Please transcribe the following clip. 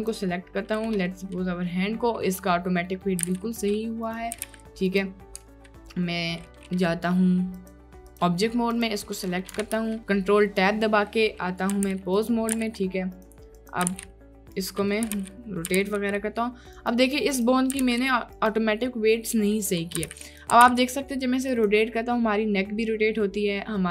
को सिलेक्ट करता हूँ, लेट्स सपोज अवर हैंड को, इसका ऑटोमेटिक फिट बिल्कुल सही हुआ है। ठीक है, मैं जाता हूँ ऑब्जेक्ट मोड में, इसको सिलेक्ट करता हूँ, कंट्रोल टैब दबा के आता हूँ मैं पोज मोड में। ठीक है, अब इसको मैं रोटेट वगैरह करता हूँ। अब देखिए इस बोन की मैंने ऑटोमेटिक वेट्स नहीं सही किए। अब आप देख सकते हैं जब मैं इसे रोटेट करता हूँ हमारी नेक भी रोटेट होती है,